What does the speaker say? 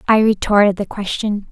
I retorted the question.